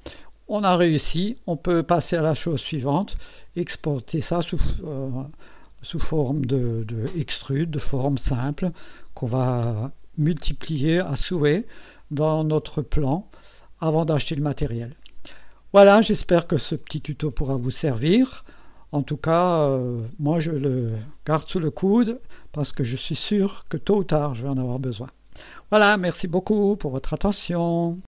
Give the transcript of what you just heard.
On a réussi, on peut passer à la chose suivante, exporter ça sous forme de extrude, de forme simple, qu'on va multiplier à souhait dans notre plan avant d'acheter le matériel. Voilà, j'espère que ce petit tuto pourra vous servir. En tout cas, moi je le garde sous le coude parce que je suis sûr que tôt ou tard je vais en avoir besoin. Voilà, merci beaucoup pour votre attention.